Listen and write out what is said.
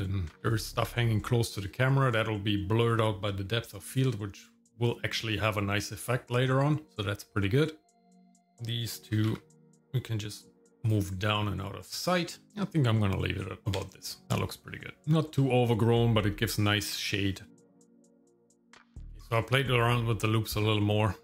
then there's stuff hanging close to the camera that'll be blurred out by the depth of field, which will actually have a nice effect later on. So that's pretty good. These two we can just move down and out of sight. I think I'm gonna leave it at about this. That looks pretty good. Not too overgrown, but it gives nice shade. So I played around with the loops a little more.